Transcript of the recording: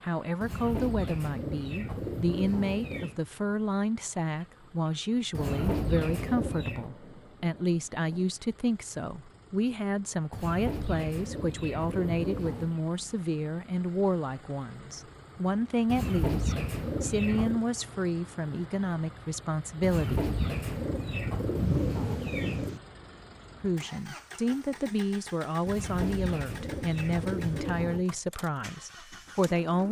However cold the weather might be, the inmate of the fur-lined sack was usually very comfortable. At least I used to think so. We had some quiet plays which we alternated with the more severe and warlike ones. One thing at least, Simeon was free from economic responsibility. Prussian seemed that the bees were always on the alert and never entirely surprised, for they always